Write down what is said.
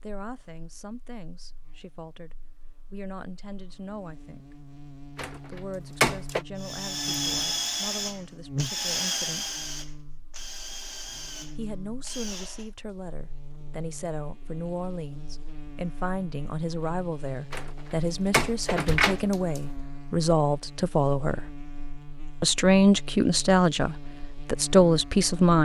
There are things, some things, she faltered, we are not intended to know, I think. The words expressed her general attitude to life, not alone to this particular incident. He had no sooner received her letter than he set out for New Orleans, and finding on his arrival there that his mistress had been taken away, resolved to follow her. A strange, acute nostalgia that stole his peace of mind